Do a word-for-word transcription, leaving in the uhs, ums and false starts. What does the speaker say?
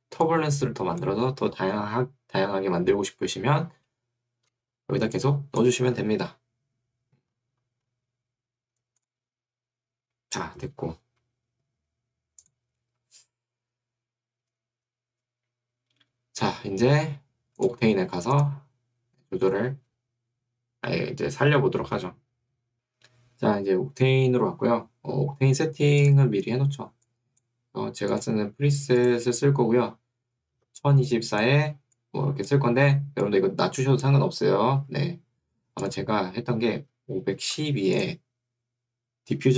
터블런스를 더 만들어서 더 다양하, 다양하게 만들고 싶으시면 여기다 계속 넣어주시면 됩니다. 자, 됐고. 자, 이제 옥테인에 가서 조절을 아예 이제 살려보도록 하죠. 자, 이제 옥테인으로 왔고요. 어, 옥테인 세팅을 미리 해놓죠. 어, 제가 쓰는 프리셋을 쓸 거고요. 천이십사에 뭐 이렇게 쓸 건데, 여러분들 이거 낮추셔도 상관없어요. 네. 아마 제가 했던 게 오백십이에 디퓨저